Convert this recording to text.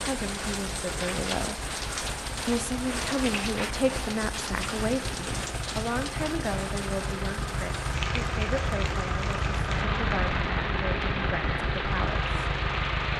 cousin who lives a third below. There's someone coming who will take the knapsack away from me. A long time ago, there lived a young prince. His favorite playfellow was the son of the gardener who lived in the grounds of the palace.